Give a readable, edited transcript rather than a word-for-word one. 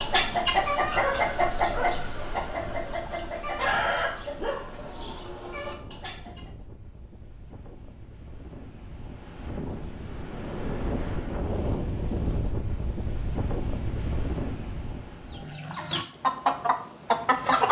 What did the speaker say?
(no speech)